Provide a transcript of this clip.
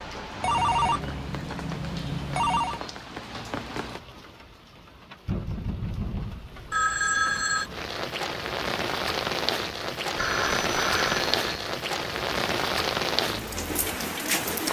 (no speech)